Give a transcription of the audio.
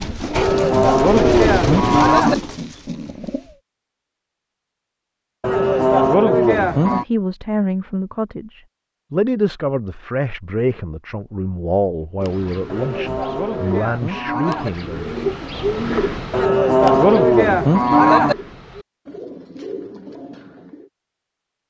He was tearing from the cottage. Liddy discovered the fresh break in the trunk room wall while we were at luncheon and ran shrieking down.